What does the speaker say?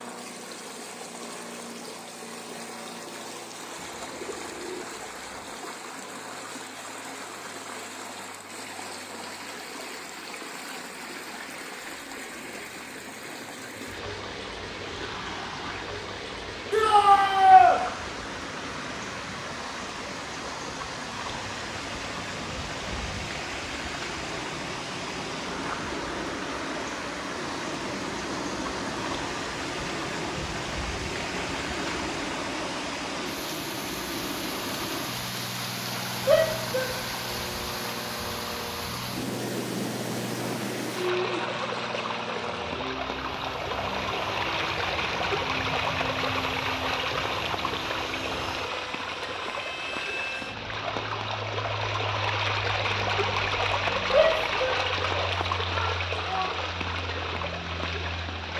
(no speech)